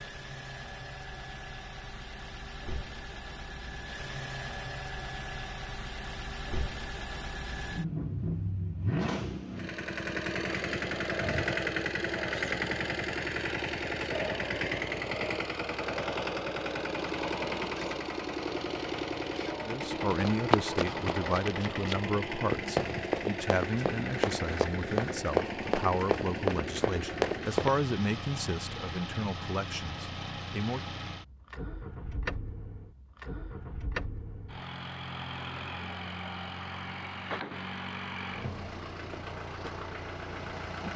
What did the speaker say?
Or any other state were divided into a number of parts, each having and exercising within itself the power of local legislation. As far as it may consist of internal collections, a more